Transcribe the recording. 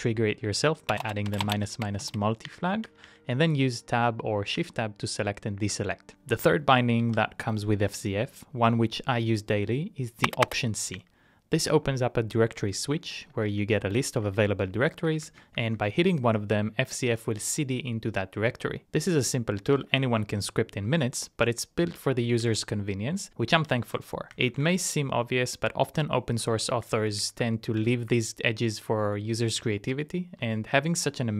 trigger it yourself by adding the ---- multi-flag, and then use Tab or Shift Tab to select and deselect. The third binding that comes with FZF, one which I use daily, is the Option C. This opens up a directory switch where you get a list of available directories, and by hitting one of them, FZF will CD into that directory. This is a simple tool anyone can script in minutes, but it's built for the user's convenience, which I'm thankful for. It may seem obvious, but often open source authors tend to leave these edges for users' creativity, and having such an